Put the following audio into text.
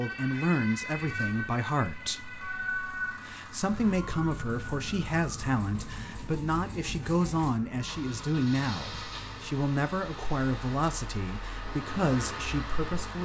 and learns everything by heart. Something may come of her, for she has talent, but not if she goes on as she is doing now. She will never acquire velocity because she purposefully